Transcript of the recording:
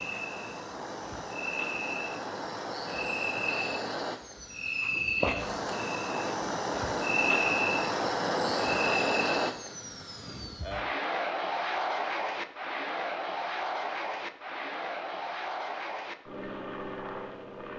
(no speech)